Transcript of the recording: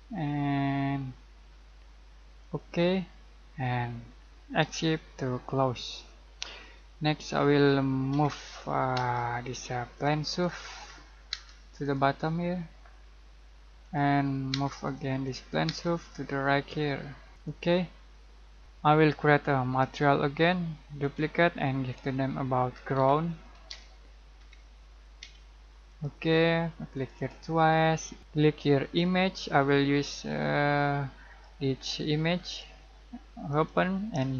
and OK and escape to close. Next I will move this plane surf to the bottom here and move again this plane surf to the right here. OK, I will create a material again, duplicate, and give the name about ground. OK, click here twice, click here image. I will use each image, open and